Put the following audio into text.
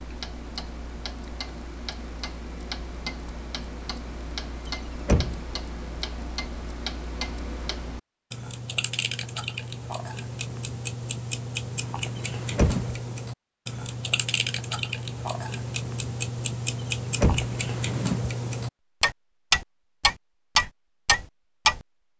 (no speech)